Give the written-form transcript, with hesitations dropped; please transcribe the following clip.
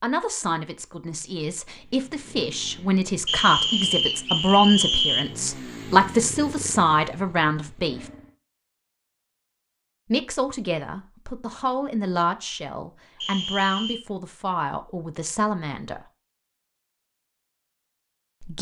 Another sign of its goodness is if the fish, when it is cut, exhibits a bronze appearance, like the silver side of a round of beef. Mix all together, put the whole in the large shell and brown before the fire or with the salamander.